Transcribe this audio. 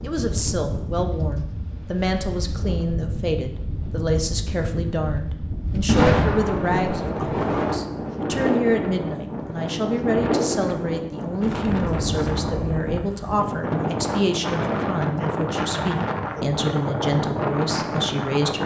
It was of silk, well worn; the mantle was clean though faded, the laces carefully darned. In short, here were the rags of the old house. Return here at midnight, and I shall be ready to celebrate the only funeral service that we are able to offer in expiation of the crime of which you speak," answered in a gentle voice, as she raised her